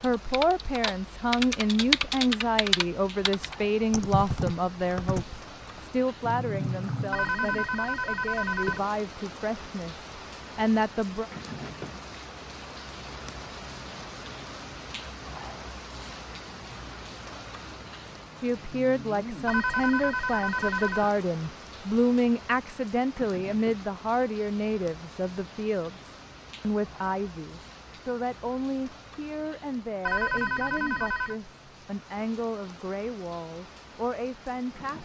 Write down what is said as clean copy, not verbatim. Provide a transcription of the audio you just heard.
Her poor parents hung in mute anxiety over this fading blossom of their hopes, still flattering themselves that it might again revive to freshness, and that the She appeared like some tender plant of the garden, blooming accidentally amid the hardier natives of the fields, with ivy, so that only here and there a jutting buttress, an angle of grey wall, or a fantastic